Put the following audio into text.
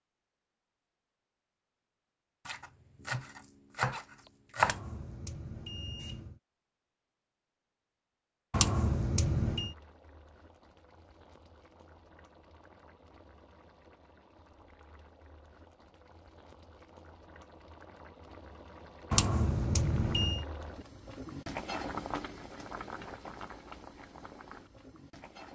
(no speech)